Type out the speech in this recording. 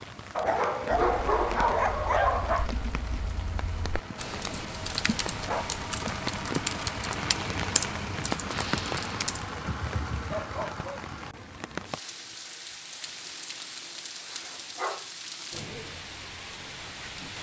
(no speech)